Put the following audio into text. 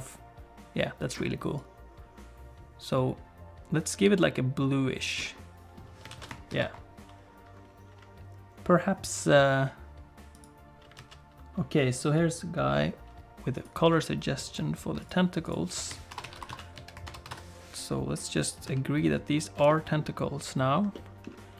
Yeah, that's really cool. So let's give it like a bluish. Yeah. Perhaps, okay, so here's a guy with a color suggestion for the tentacles. So let's just agree that these are tentacles now.